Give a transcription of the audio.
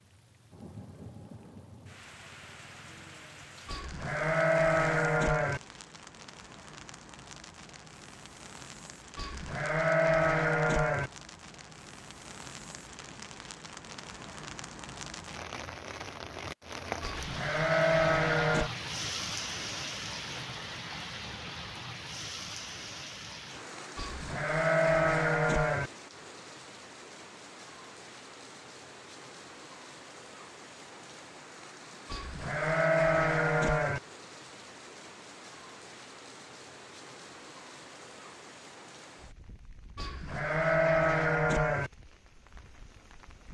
(no speech)